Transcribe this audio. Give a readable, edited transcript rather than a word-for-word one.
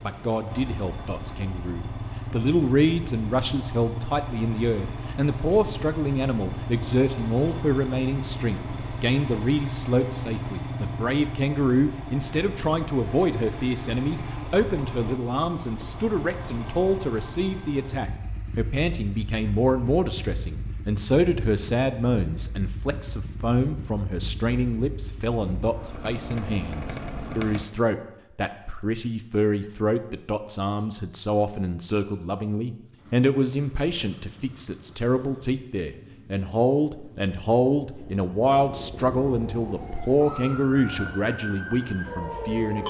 But God did help Dot's kangaroo. The little reeds and rushes held tightly in the earth, and the poor struggling animal, exerting all her remaining strength, gained the reedy slope safely. The brave kangaroo, instead of trying to avoid her fierce enemy, opened her little arms and stood erect and tall to receive the attack. Her panting became more and more distressing, and so did her sad moans, and flecks of foam from her straining lips fell on Dot's face and hands. Kangaroo's throat, that pretty furry throat that Dot's arms had so often encircled lovingly, and it was impatient to fix its terrible teeth there, and hold in a wild struggle until the poor kangaroo should gradually weaken from fear and